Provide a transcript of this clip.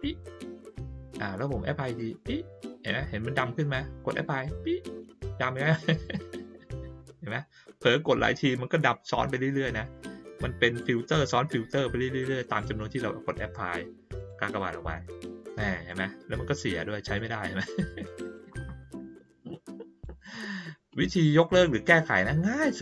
ปิ๊แล้วผม F5 ทีปิ๊เห็นมันดำขึ้นไหมกด F5 ปิ๊ดำไหมเห็นไหมเผลอกดหลายทีมันก็ดับซ้อนไปเรื่อยๆนะมันเป็นฟิลเตอร์ซ้อนฟิลเตอร์ไปเรื่อยๆตามจำนวนที่เรากด F5 กากบาทออกไปเห็นไหมแล้วมันก็เสียด้วยใช้ไม่ได้เห็นไหมวิธียกเลิกหรือแก้ไขนะง่าย